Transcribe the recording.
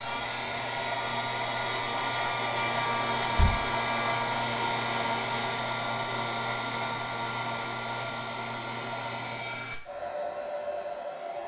(no speech)